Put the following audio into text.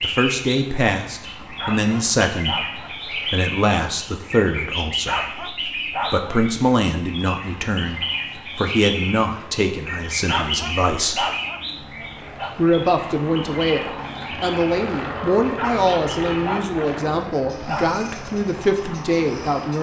The first day passed, and then the second, and at last the third also. But Prince Milan did not return, for he had not taken Hyacinthia advice. Rebuffed went away, and the lady, warned by all as an unusual example, dragged through the 5th day without nourishment.